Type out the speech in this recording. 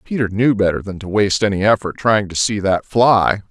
Peter knew better than to waste any effort trying to see that fly.